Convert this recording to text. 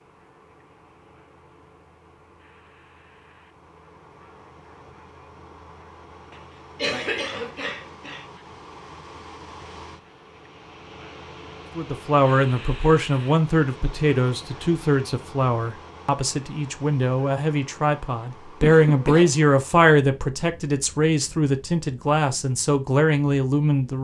With the flour in the proportion of 1/3 of potatoes to 2/3 of flour. Opposite to each window, a heavy tripod, bearing a brazier of fire that protected its rays through the tinted glass and so glaringly illumined the